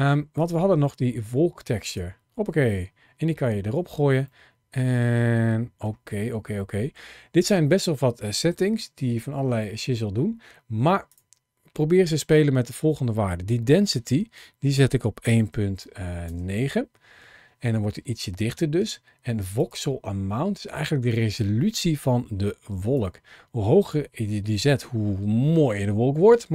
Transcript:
Want we hadden nog die wolktexture. Hoppakee. En die kan je erop gooien. En oké. Dit zijn best wel wat settings die van allerlei shizzle doen. Maar probeer ze spelen met de volgende waarde. Die density, die zet ik op 1.9. En dan wordt het ietsje dichter dus. En voxel amount is eigenlijk de resolutie van de wolk. Hoe hoger je die zet, hoe mooier de wolk wordt.